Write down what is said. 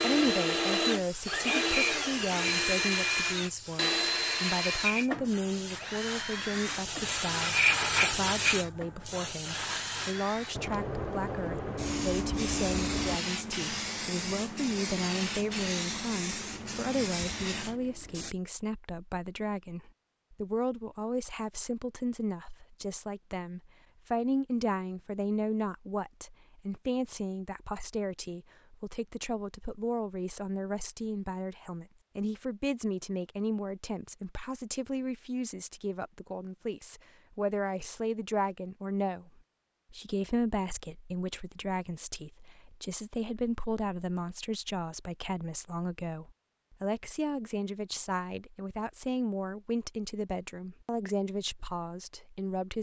At any rate, our hero succeeded perfectly well in breaking up the green sward, and by the time that the moon was a quarter of her journey up the sky, the ploughed field lay before him. A large tract of black earth, ready to be sown with the dragon's teeth. It is well for you that I am favourably inclined, for otherwise you would hardly escape being snapped up by the dragon. The world will always have simpletons enough, just like them, fighting and dying for they know not what, and fancying that posterity will take the trouble to put laurel wreaths on their rusty and battered helmets. And he forbids me to make any more attempts, and positively refuses to give up the golden fleece, whether I slay the dragon or no." She gave him a basket in which were the dragon's teeth, just as they had been pulled out of the monster's jaws by Cadmus long ago. Alexey Alexandrovitch sighed, and without saying more went into the bedroom. Alexandrovitch paused and rubbed his